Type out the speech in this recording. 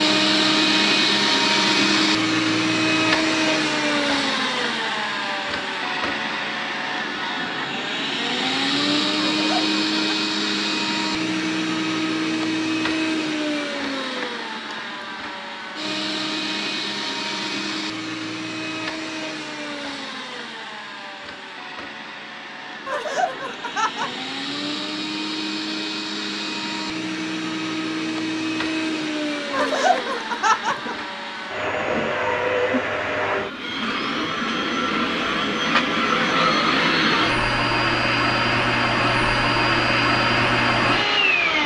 (no speech)